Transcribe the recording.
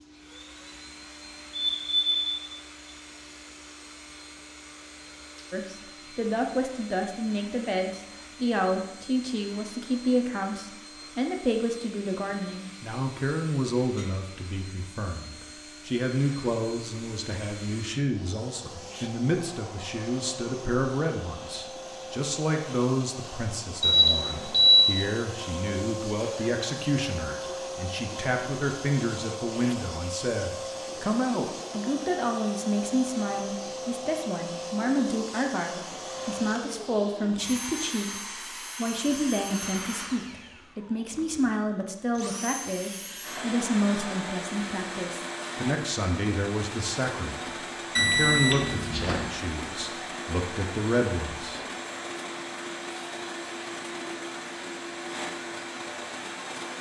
First, the dog was to dust and make the beds, the owl, Chi-Chi, was to keep the accounts, and the pig was to do the gardening. Now Karen was old enough to be confirmed. She had new clothes and was to have new shoes also. In the midst of the shoes stood a pair of red ones, just like those the princess had worn. Here, she knew, dwelt the executioner, and she tapped with her fingers at the window and said, "Come out." A group that always makes me smile is this one, Marmaduke Argyle. His mouth is full from cheek to cheek. Why should he then attempt to speak? It makes me smile, but still the fact is, it is a most unpleasant practice. The next Sunday there was the sacrament, and Karen looked at the black shoes, looked at the red ones.